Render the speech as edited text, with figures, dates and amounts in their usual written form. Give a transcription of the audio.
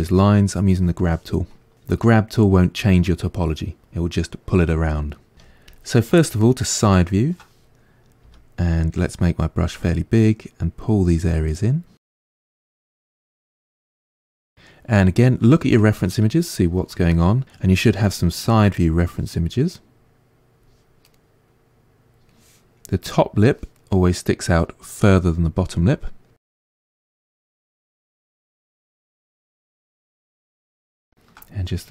lines, I'm using the grab tool. The grab tool won't change your topology, it will just pull it around. So first of all, to side view, and let's make my brush fairly big and pull these areas in. And again, look at your reference images, see what's going on, and you should have some side view reference images. The top lip always sticks out further than the bottom lip. And just